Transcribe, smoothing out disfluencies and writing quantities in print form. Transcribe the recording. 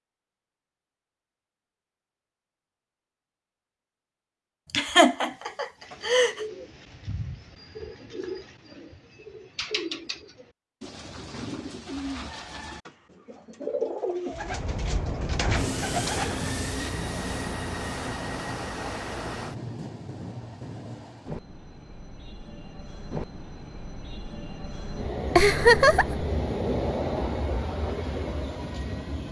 (no speech)